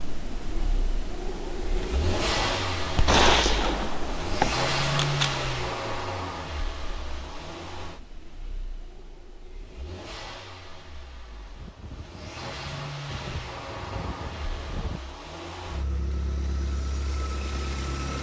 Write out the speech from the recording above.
(no speech)